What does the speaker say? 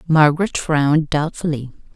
Margaret frowned doubtfully.